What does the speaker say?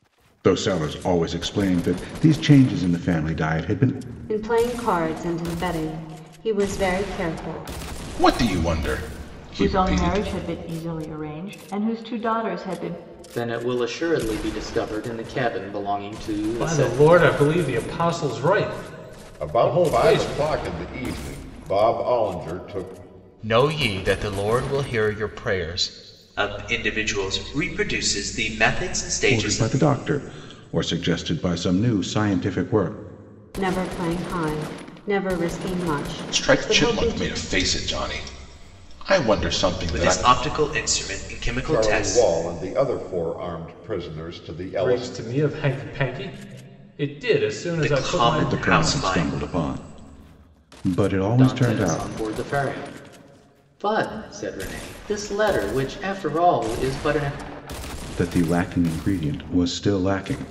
Those sailors always explained that these changes in the family diet had been... In playing cards and in betting, he was very careful. What do you wonder? Whose own marriage had been easily arranged, and whose 2 daughters had been... Then it will assuredly be discovered in the cabin belonging to... By the Lord, I believe the Apostle's right. About 5 o'clock in the evening, Bob Ollinger took... Know ye that the Lord will hear your prayers. Of individuals reproduces the methods and stages ordered by the doctor, or suggested by some new scientific work. Never playing high, never risking much. Striped Chipmunk made a face at Johnny. I wonder something with this optical instrument and chemical tests. Charlie Wall and the other 4 armed prisoners to the Ellis... Brings to me of hanky-panky? It did as soon as I put my... The Colonel stumbled upon. But it always turned out... on board the ferry. But, said Renee, this letter, which after all is but an... That the lacking ingredient was still lacking.